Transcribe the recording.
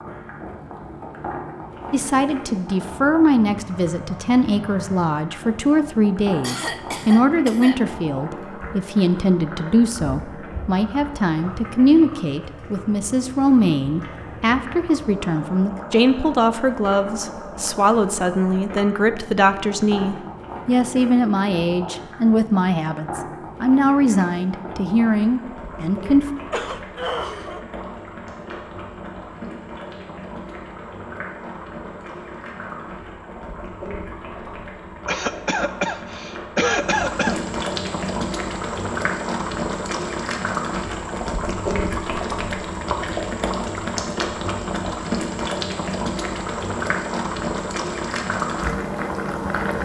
I decided to defer my next visit to 10 Acres Lodge for 2 or 3 days in order that Winterfield, if he intended to do so, might have time to communicate with Mrs. Romaine after his return from the... Jane pulled off her gloves, swallowed suddenly, then gripped the doctor's knee. Yes, even at my age, and with my habits, I'm now resigned to hearing and